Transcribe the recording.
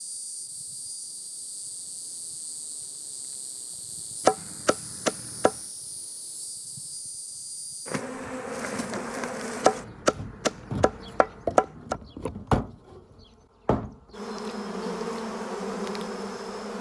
(no speech)